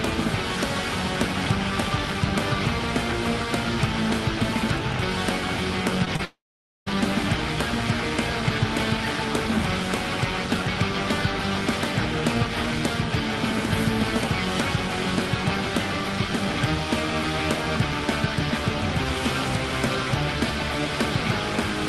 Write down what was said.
(no speech)